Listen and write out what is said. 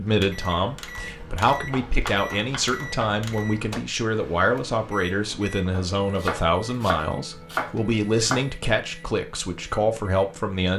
admitted Tom. But how can we pick out any certain time when we can be sure that wireless operators within a zone of 1,000 miles will be listening to catch clicks which call for help from the